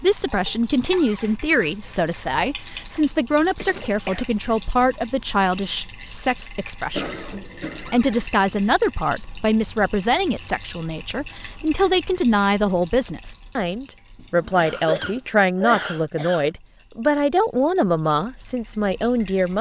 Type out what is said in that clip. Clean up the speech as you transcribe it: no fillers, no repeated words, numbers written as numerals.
This suppression continues in theory, so to say, since the grown-ups are careful to control part of the childish sex expression, and to disguise another part by misrepresenting its sexual nature until they can deny the whole business. "Mind," replied Elsie, trying not to look annoyed, "but I don't want a mamma, since my own dear